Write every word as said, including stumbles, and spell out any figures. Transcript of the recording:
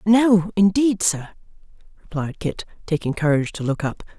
"No, indeed, sir," replied Kit, taking courage to look up,